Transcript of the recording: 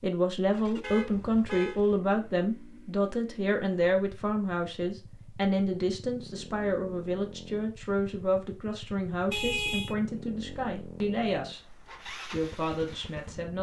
It was level, open country all about them, dotted here and there with farmhouses, and in the distance the spire of a village church rose above the clustering houses and pointed to the sky. Phileas, your father the smith said